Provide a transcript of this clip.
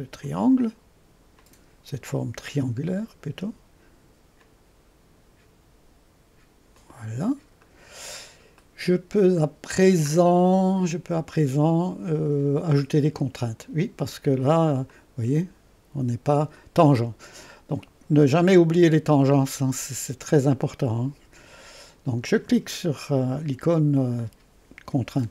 le triangle, cette forme triangulaire plutôt. Voilà. Je peux à présent ajouter des contraintes. Oui, parce que là, vous voyez, on n'est pas tangent. Donc, ne jamais oublier les tangences, hein, c'est très important. Hein. Donc, je clique sur l'icône contrainte